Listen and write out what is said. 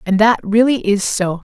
And that really is so.